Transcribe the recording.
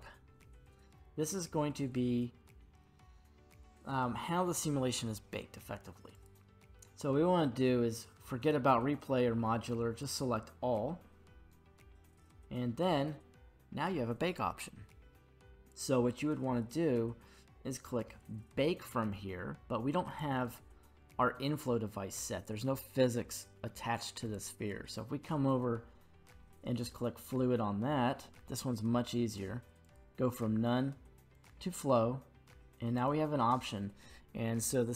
This is going to be how the simulation is baked effectively. So what we want to do is forget about replay or modular, just select all. And then now you have a bake option. So what you would want to do is click bake from here, but we don't have our inflow device set. There's no physics attached to the sphere. So if we come over and just click fluid on that, this one's much easier. Go from none to flow, and now we have an option. And so the